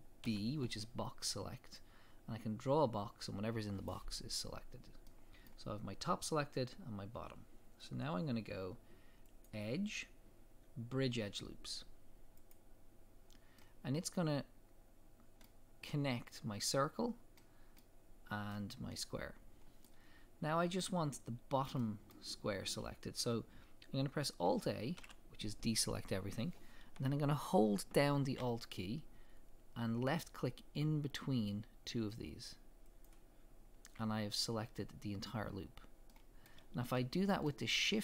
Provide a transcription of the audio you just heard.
B, which is box select, and I can draw a box, and whatever's in the box is selected. So I have my top selected and my bottom. So now I'm going to go edge, bridge edge loops, and it's going to connect my circle and my square. Now I just want the bottom square selected, so I'm going to press Alt A, which is deselect everything, and then I'm going to hold down the Alt key and left click in between two of these, and I have selected the entire loop. Now if I do that with the Shift